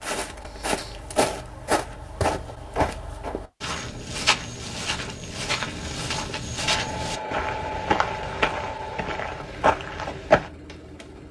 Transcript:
(no speech)